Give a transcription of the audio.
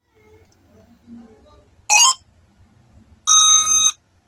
(no speech)